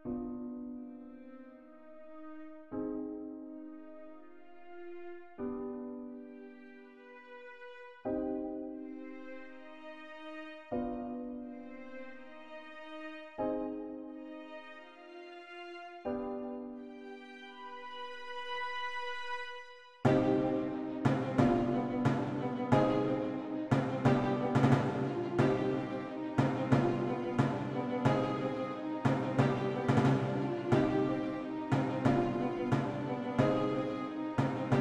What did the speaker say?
(no speech)